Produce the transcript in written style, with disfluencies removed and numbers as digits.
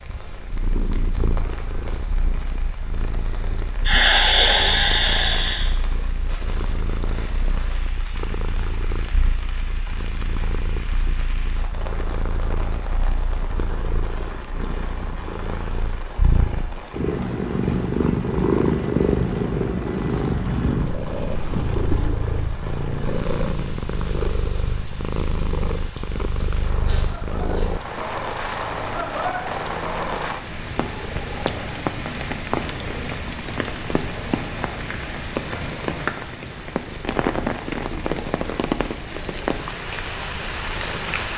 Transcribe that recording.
(no speech)